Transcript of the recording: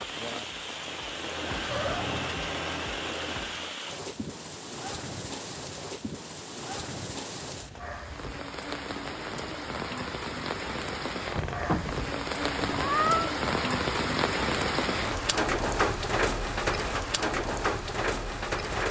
(no speech)